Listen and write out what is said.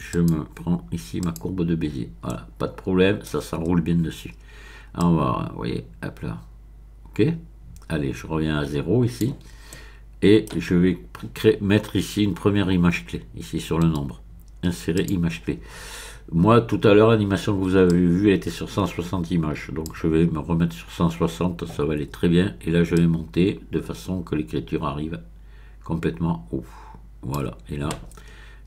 Je me prends ici ma courbe de Bézier. Voilà, pas de problème, ça s'enroule bien dessus. Alors, on va, vous voyez, hop là. Ok. Allez, je reviens à 0 ici. Et je vais mettre ici une première image clé, ici sur le nombre. Insérer image clé. Moi, tout à l'heure, l'animation que vous avez vue, elle était sur 160 images. Donc, je vais me remettre sur 160, ça va aller très bien. Et là, je vais monter de façon que l'écriture arrive complètement haut. Voilà, et là...